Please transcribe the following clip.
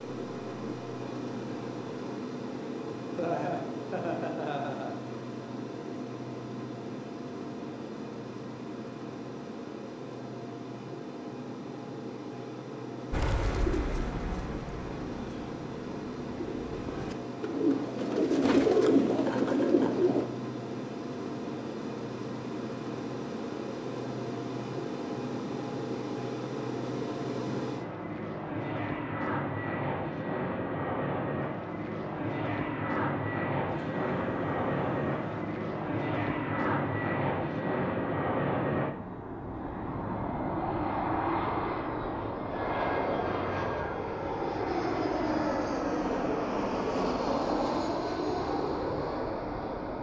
(no speech)